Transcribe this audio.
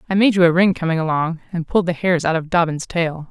I made you a ring coming along and pulled the hairs out of Dobbin's tail.